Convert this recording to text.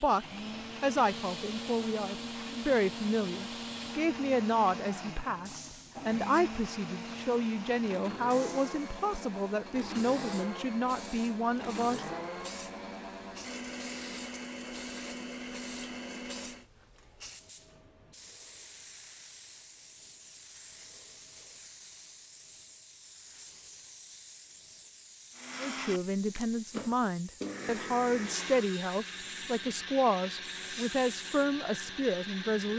Buck, as I called him, for we are very familiar, gave me a nod as he passed, and I proceeded to show Eugenio how it was impossible that this nobleman should not be one of ourselves. Virtue of independence of mind, that hard, steady health, like a squaw's, with as firm a spirit and resolution